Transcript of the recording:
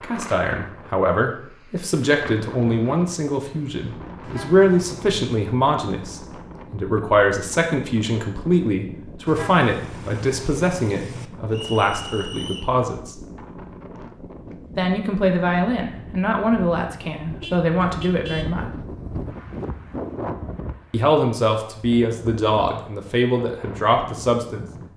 Cast iron, however, if subjected to only one single fusion, is rarely sufficiently homogeneous, and it requires a second fusion completely to refine it by dispossessing it of its last earthly deposits. Then you can play the violin, and not one of the lads can, though they want to do it very much. He held himself to be as the dog in the fable that had dropped the substance